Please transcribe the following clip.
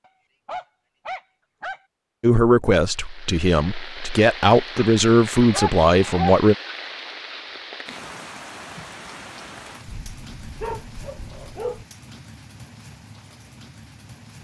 her request to him to get out the reserve food supply from what